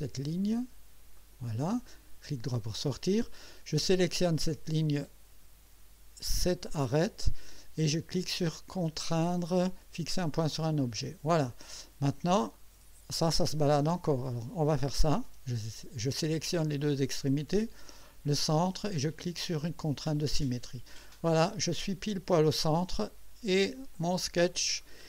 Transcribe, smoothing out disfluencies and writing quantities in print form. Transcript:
cette ligne. Voilà, clic droit pour sortir. Je sélectionne cette ligne 7 arrête et je clique sur contraindre, fixer un point sur un objet. Voilà, maintenant ça se balade encore. Alors on va faire ça. Je sélectionne les deux extrémités, le centre, et je clique sur une contrainte de symétrie. Voilà, je suis pile poil au centre et mon sketch